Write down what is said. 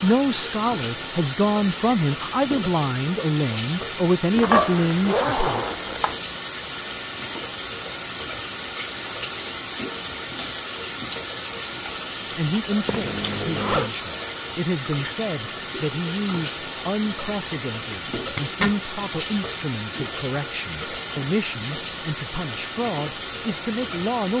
No scholar has gone from him, either blind or lame, or with any of his limbs or parts. And he enforced his punishment. It has been said that he used unprecedented and improper instruments of correction. The mission, and to punish fraud, is to make law no